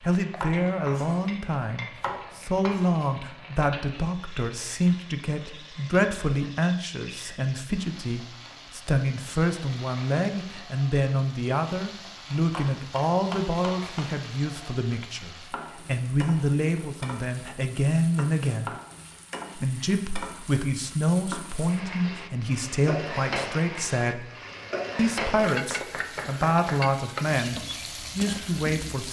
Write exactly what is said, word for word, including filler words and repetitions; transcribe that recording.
held it there a long time, so long that the doctor seemed to get dreadfully anxious and fidgety, standing first on one leg and then on the other, looking at all the bottles he had used for the mixture, and reading the labels on them again and again. And Jip, with his nose pointing and his tail quite straight, said, "These pirates, a bad lot of men, used to wait for